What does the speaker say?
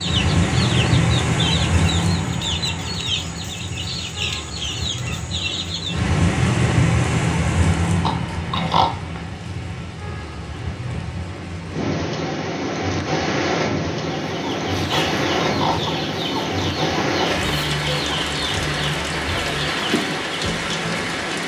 (no speech)